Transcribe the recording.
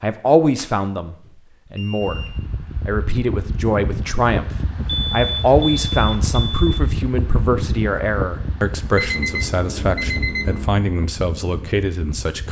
I have always found them, and more. I repeat it with joy, with triumph. I have always found some proof of human perversity or error. Our expressions of satisfaction at finding themselves located in such